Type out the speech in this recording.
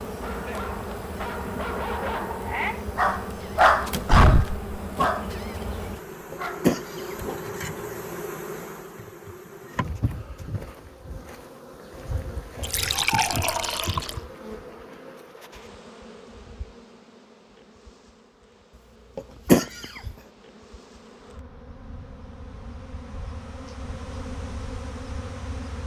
(no speech)